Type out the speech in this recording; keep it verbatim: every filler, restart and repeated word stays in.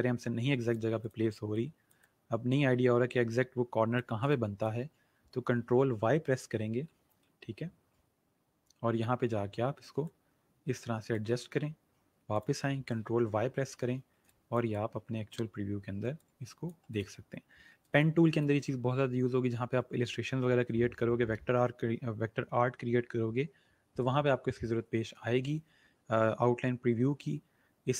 हमसे नहीं एग्जैक्ट जगह पे प्लेस हो रही, अब नहीं आइडिया हो रहा कि एग्जैक्ट वो कॉर्नर कहाँ पे बनता है, तो कंट्रोल वाई प्रेस करेंगे, ठीक है, और यहाँ पे जाके आप इसको इस तरह से एडजस्ट करें, वापस आएँ, कंट्रोल वाई प्रेस करें और ये आप अपने एक्चुअल प्रीव्यू के अंदर इसको देख सकते हैं। पेन टूल के अंदर ये चीज़ बहुत ज़्यादा यूज़ होगी, जहाँ पे आप इलस्ट्रेशन वगैरह क्रिएट करोगे, vector art vector art create करोगे, तो वहाँ पे आपको इसकी ज़रूरत पेश आएगी आउटलाइन प्रीव्यू की। इस